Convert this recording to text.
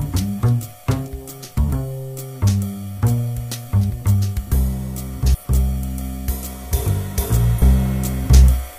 (no speech)